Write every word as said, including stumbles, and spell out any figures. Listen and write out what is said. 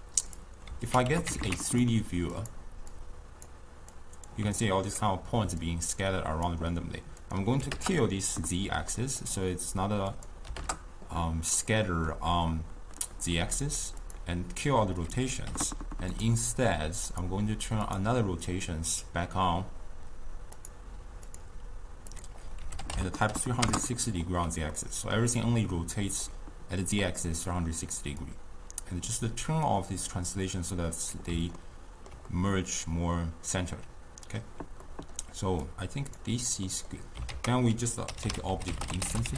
if I get a three D viewer, you can see all these kind of points being scattered around randomly. I'm going to kill this z-axis, so it's not a um, scattered um, z-axis, and kill all the rotations. And instead, I'm going to turn another rotations back on, and type three hundred sixty degree on z-axis. So everything only rotates at the z-axis three hundred sixty degree. And just to turn off this translation so that they merge more centered. Okay. So I think this is good. Then we just uh, take object instances.